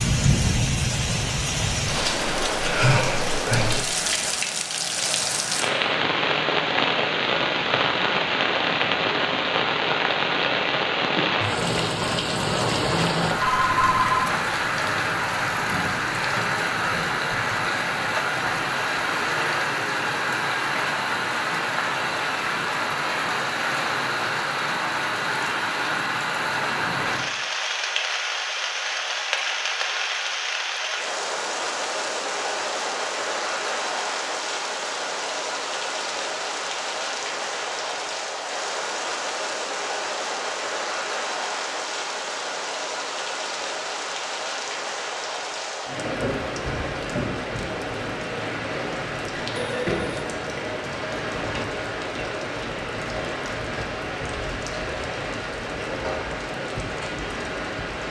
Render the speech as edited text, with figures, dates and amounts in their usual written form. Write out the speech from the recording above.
(no speech)